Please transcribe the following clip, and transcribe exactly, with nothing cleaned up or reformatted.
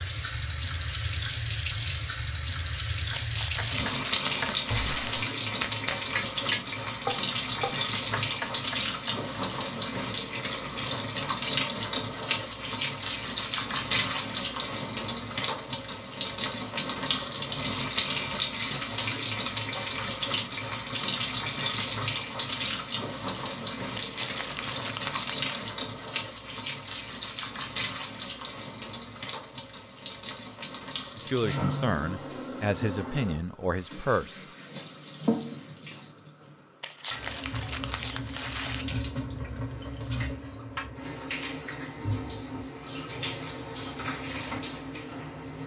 Peculiar concern as his opinion or his purse.